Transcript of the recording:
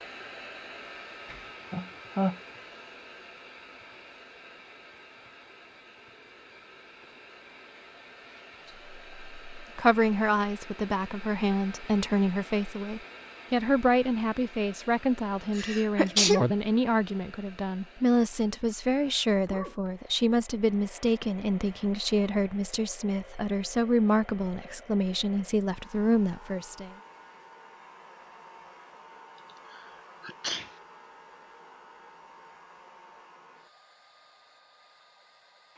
あ、あ、covering her eyes with the back of her hand and turning her face away. Yet her bright and happy face reconciled him to the arrangement more than any argument could have done. Millicent was very sure, therefore, that she must have been mistaken in thinking she had heard Mr. Smith utter so remarkable an exclamation as he left the room that first day.